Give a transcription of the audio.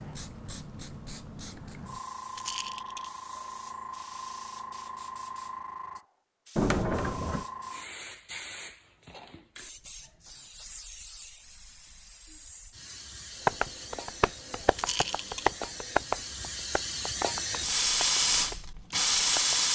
(no speech)